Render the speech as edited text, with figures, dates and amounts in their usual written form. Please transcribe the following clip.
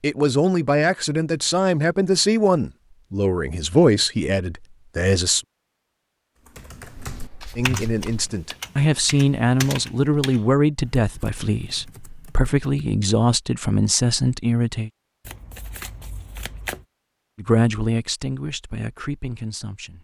It was only by accident that Syme happened to see one." Lowering his voice, he added, "There's a thing in an instant." I have seen animals literally worried to death by fleas, perfectly exhausted from incessant irritation, gradually extinguished by a creeping consumption.